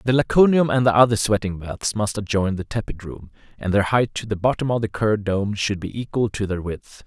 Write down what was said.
The Laconium and the other sweating baths must adjoin the tepid room, and their height to the bottom of the curved dome should be equal to their width.